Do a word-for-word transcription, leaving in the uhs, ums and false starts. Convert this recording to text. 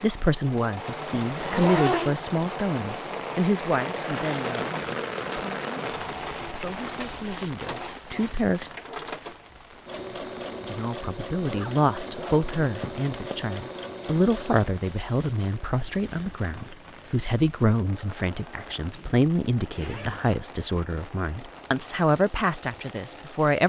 This person was, it seems, committed for a small felony, and his wife, who then throw herself from the window, two pairs in all probability lost both her and his child. A little farther they beheld a man prostrate on the ground, whose heavy groans and frantic actions plainly indicated the highest disorder of mind. Months, however, passed after this before I ever